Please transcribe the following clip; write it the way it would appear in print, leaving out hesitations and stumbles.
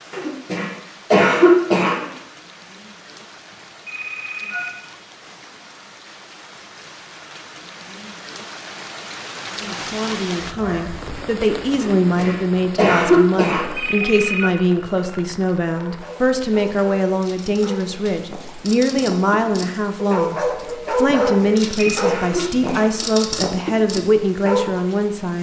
Quantity and time that they easily might have been made to last a month in case of my being closely snowbound. First to make our way along a dangerous ridge, nearly 1.5 miles long, flanked in many places by steep ice slopes at the head of the Whitney Glacier on one side,